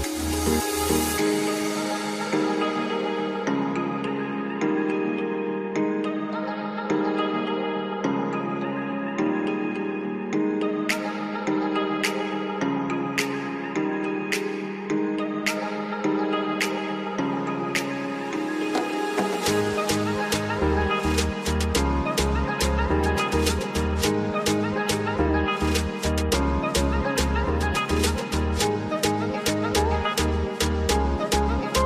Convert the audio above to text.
(no speech)